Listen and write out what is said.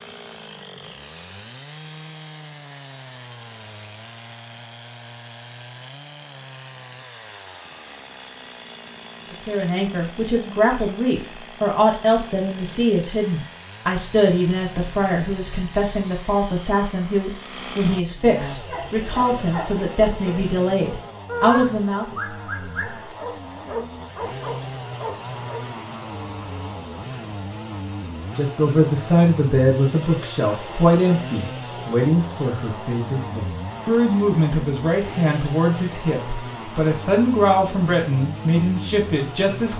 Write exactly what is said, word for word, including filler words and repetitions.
Here an anchor, which has grappled reef, or aught else that in the sea is hidden. I stood even as the friar who is confessing the false assassin who, when he is fixed, recalls him so that death may be delayed. Out of the mouth just over the side of the bed was a bookshelf, quite empty, waiting for her favorite book. Hurried movement of his right hand towards his hip, but a sudden growl from Breton made him shift it just as